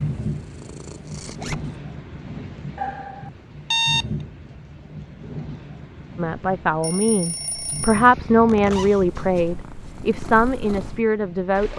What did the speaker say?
Met by foul means. Perhaps no man really prayed. If some, in a spirit of devout